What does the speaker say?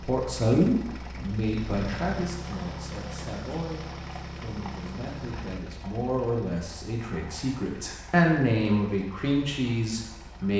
Port salut, made by Travis Knotts at Savoy from a method that is more or less a trade secret, and name of a cream cheese made